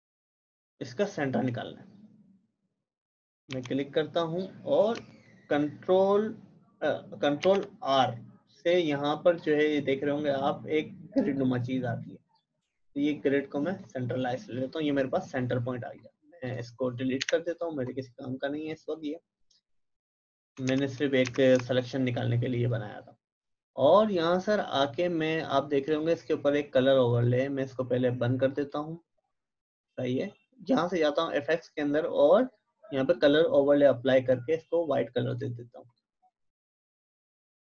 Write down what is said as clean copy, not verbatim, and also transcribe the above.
इसका सेंटर निकालना है। मैं क्लिक करता हूं और कंट्रोल आर से यहाँ पर जो है ये देख रहे होंगे आप, एक ग्रिड नुमा चीज आती है। तो ये ग्रिड को मैं सेंट्रलाइज ले लेता हूँ, ये मेरे पास सेंटर पॉइंट आ गया। मैं इसको डिलीट कर देता हूँ, मेरे किसी काम का नहीं है इस वक्त, ये मैंने सिर्फ एक सिलेक्शन निकालने के लिए बनाया था। और यहाँ सर आके मैं, आप देख रहे होंगे इसके ऊपर एक कलर ओवरले, मैं इसको पहले बंद कर देता हूँ। सही है, यहाँ से जाता हूँ इफेक्ट्स के अंदर और यहाँ पे कलर ओवरले अप्लाई करके इसको व्हाइट कलर दे देता हूँ।